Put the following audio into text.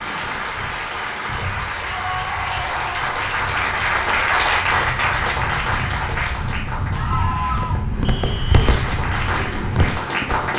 (no speech)